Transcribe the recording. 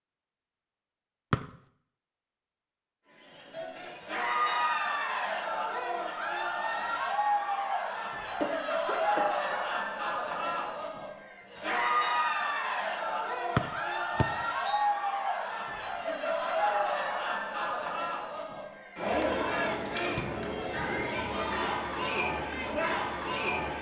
(no speech)